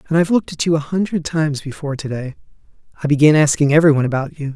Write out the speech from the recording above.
and I've looked at you 100 times before today. I began asking everyone about you.